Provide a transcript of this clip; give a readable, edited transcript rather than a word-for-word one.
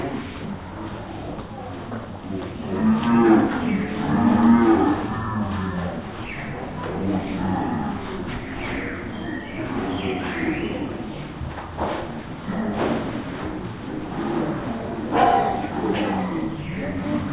(no speech)